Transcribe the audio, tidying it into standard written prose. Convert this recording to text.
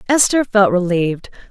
Esther felt relieved,